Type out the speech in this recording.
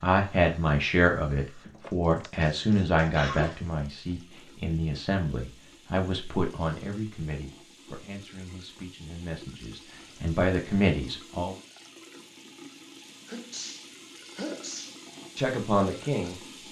I had my share of it, for as soon as I got back to my seat in the assembly, I was put on every committee for answering his speeches and messages, and by the committees all check upon the king